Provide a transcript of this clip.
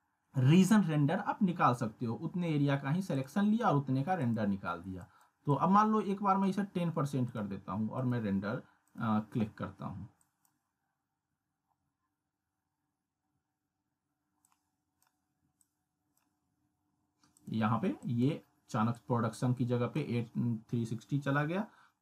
Reason render आप निकाल सकते हो। उतने एरिया का ही सिलेक्शन लिया और उतने का रेंडर निकाल दिया। तो अब मान लो एक बार मैं इसे 10% कर देता हूँ और मैं रेंडर क्लिक करता हूँ। यहाँ पे ये अचानक प्रोडक्शन की जगह पे 360 चला गया